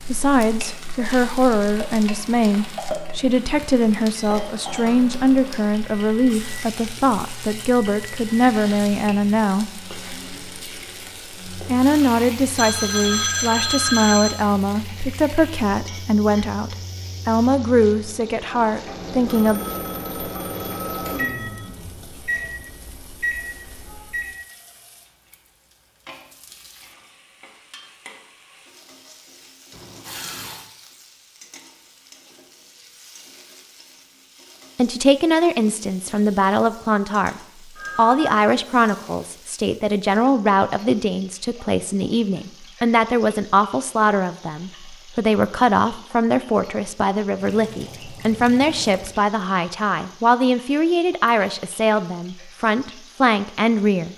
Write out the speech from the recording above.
Besides, to her horror and dismay, she detected in herself a strange undercurrent of relief at the thought that Gilbert could never marry Anna now. Anna nodded decisively, flashed a smile at Alma, picked up her cat, and went out. Alma grew sick at heart, thinking of And to take another instance from the Battle of Clontarf, all the Irish chronicles state that a general rout of the Danes took place in the evening, and that there was an awful slaughter of them, for they were cut off from their fortress by the river Liffey, and from their ships by the high tide, while the infuriated Irish assailed them, front, flank, and rear,